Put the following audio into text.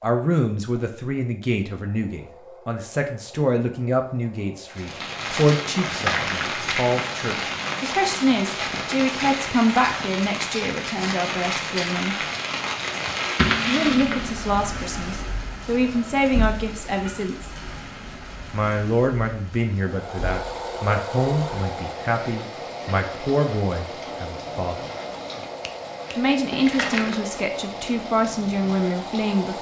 Our rooms were the 3 in the gate over Newgate, on the 2nd story looking up Newgate Street, toward Cheapside, Paul's Church. The question is, do we care to come back here next year, returned Alberta grimly. You didn't look at us last Christmas, so we've been saving our gifts ever since. My lord might have been here but for that. My home might be happy. My poor boy have a father. I made an interesting little sketch of 2 frightened young women fleeing before